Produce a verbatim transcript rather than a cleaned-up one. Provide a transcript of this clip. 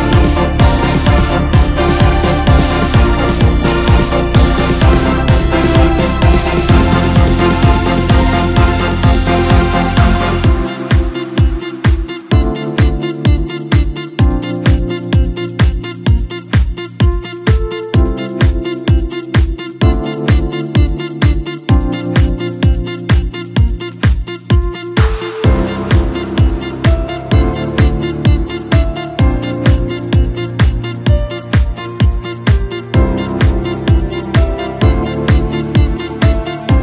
(no speech)